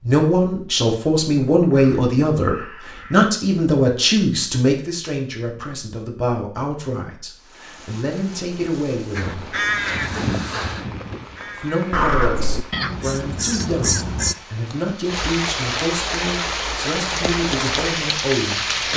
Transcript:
No one shall force me one way or the other, not even though I choose to make the stranger a present of the bow outright, and let him take it away with him. No quarrels, for I am too young, and have not yet reached my full strength, so as to be able to hold my own.